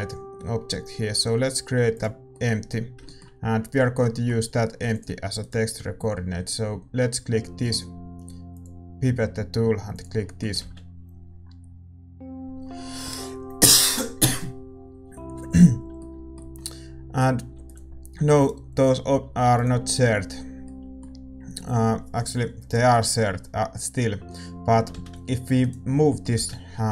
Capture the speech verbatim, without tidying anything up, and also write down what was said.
object here. So let's create a empty, and we are going to use that empty as a texture coordinate. So let's click this pipette tool and click this. And no, those are not shared. Uh, actually, they are shared uh, still, but if we move this uh,